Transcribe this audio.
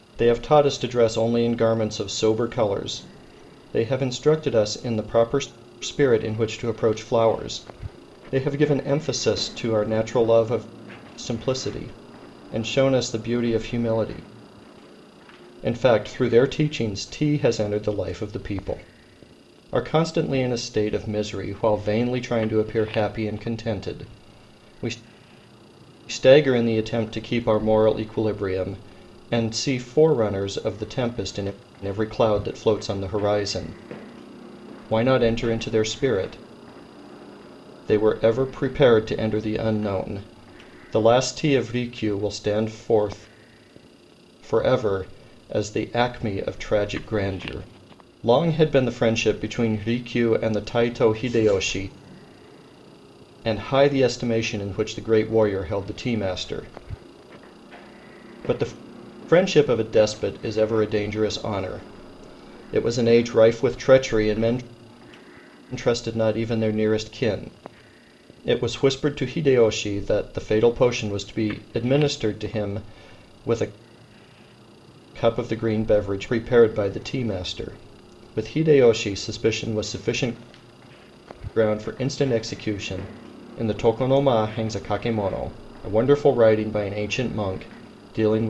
They have taught us to dress only in garments of sober colours. They have instructed us in the proper spirit in which to approach flowers. They have given emphasis to our natural love of simplicity, and shown us the beauty of humility. In fact, through their teachings, tea has entered the life of the people. Are constantly in a state of misery while vainly trying to appear happy and contented. We stagger in the attempt to keep our moral equilibrium, and see forerunners of the tempest in every cloud that floats on the horizon. Why not enter into their spirit? They were ever prepared to enter the unknown. The last tea of Rikyū will stand forth forever as the acme of tragic grandeur. Long had been the friendship between Rikyū and the Taito Hideyoshi, and high the estimation in which the great warrior held the tea master. But the friendship of a despot is ever a dangerous honour. It was an age rife with treachery, and men trusted not even their nearest kin. It was whispered to Hideyoshi that the fatal potion was to be administered to him with a cup of the green beverage prepared by the tea master. With Hideyoshi, suspicion was sufficient ground for instant execution. In the Tokonoma hangs a kakemono, a wonderful writing by an ancient monk dealing